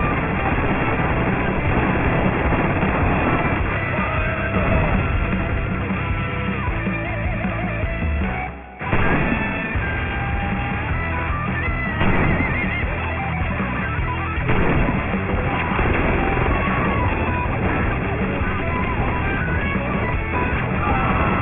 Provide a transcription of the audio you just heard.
(no speech)